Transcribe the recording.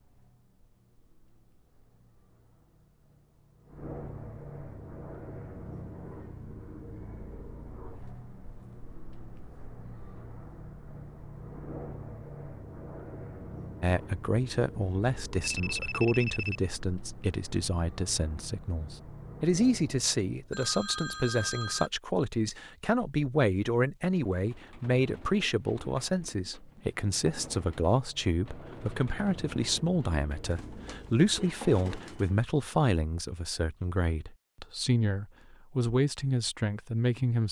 A greater or less distance according to the distance it is desired to send signals. It is easy to see that a substance possessing such qualities cannot be weighed or in any way made appreciable to our senses. It consists of a glass tube of comparatively small diameter, loosely filled with metal filings of a certain grade. Senior was wasting his strength and making himself